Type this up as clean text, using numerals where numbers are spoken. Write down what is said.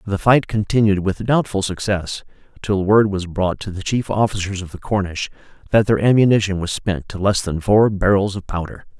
The fight continued with doubtful success, till word was brought to the chief officers of the Cornish that their ammunition was spent to less than 4 barrels of powder.